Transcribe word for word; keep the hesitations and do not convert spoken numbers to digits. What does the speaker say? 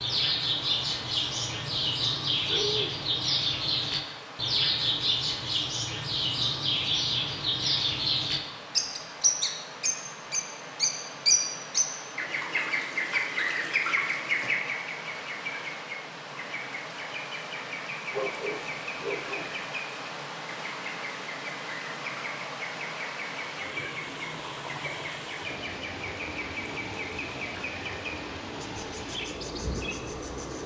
(no speech)